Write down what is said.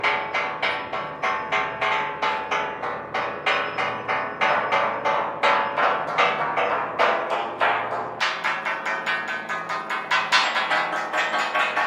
(no speech)